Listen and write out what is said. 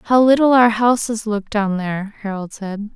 How little our houses look down there, Harold said.